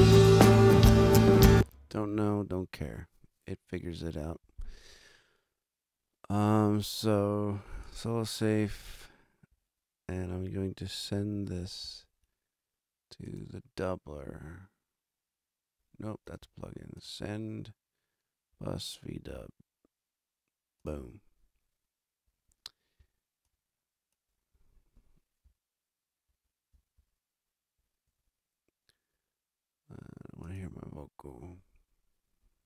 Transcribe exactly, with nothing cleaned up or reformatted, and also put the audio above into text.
Don't know, don't care. It figures it out. Um, so solo safe, and I'm going to send this to the doubler. Nope, that's plugin. Send bus vdub. Boom. I don't want to hear my vocal.